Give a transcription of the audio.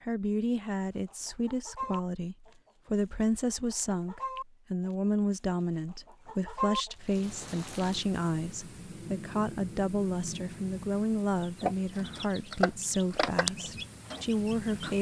Her beauty had its sweetest quality, for the princess was sunk, and the woman was dominant, with flushed face and flashing eyes that caught a double luster from the glowing love that made her heart beat so fast. She wore her